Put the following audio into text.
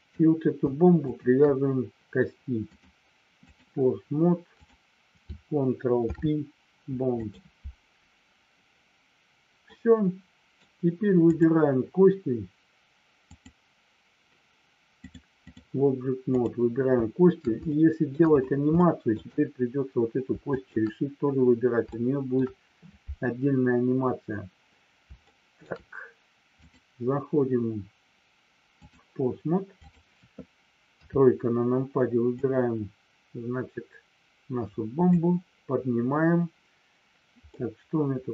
И вот эту бомбу привязываем к ости. Post-mod, Ctrl-P, Bond. Все. Теперь выбираем кости. В Object Mode выбираем кости. И если делать анимацию, теперь придется вот эту кость через Shift тоже выбирать. У нее будет отдельная анимация. Так. Заходим в Post-Mode. Тройка на нампаде. Выбираем, значит, нашу бомбу. Поднимаем. Так, что у меня тут?